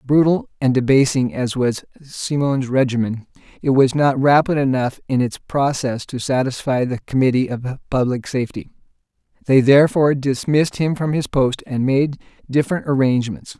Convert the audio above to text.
Brutal and debasing as was Simon's regimen, it was not rapid enough in its process to satisfy the Committee of Public Safety. They therefore dismissed him from his post and made different arrangements.